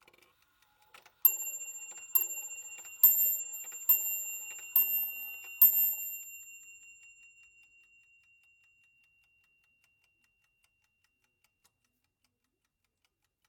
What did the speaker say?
(no speech)